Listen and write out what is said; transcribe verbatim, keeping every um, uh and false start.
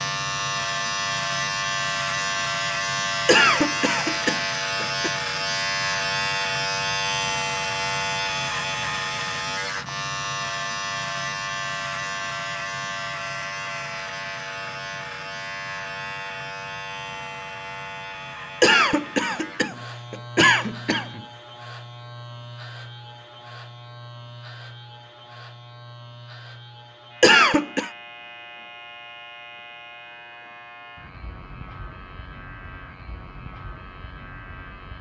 (no speech)